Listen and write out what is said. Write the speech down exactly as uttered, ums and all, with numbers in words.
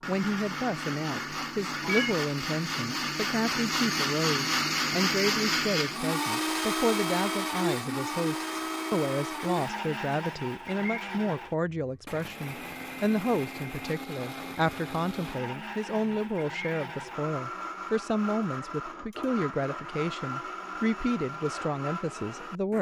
When he had thus announced his liberal intention, the crafty chief arose, and gravely spread his presence before the dazzled eyes of his hosts. Polaris lost their gravity in a much more cordial expression, and the host in particular, after contemplating his own liberal share of the spoil, for some moments with peculiar gratification, repeated with strong emphasis the word